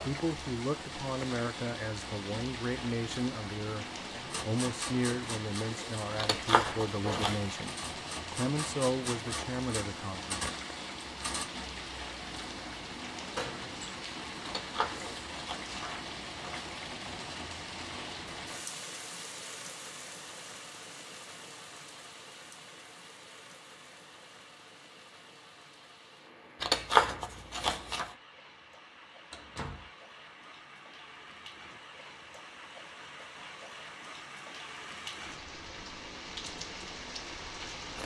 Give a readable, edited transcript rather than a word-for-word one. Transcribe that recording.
People who looked upon America as the one great nation of the earth almost sneered when they mentioned our attitude toward the wicked nation. Clemenceau was the chairman of the conference.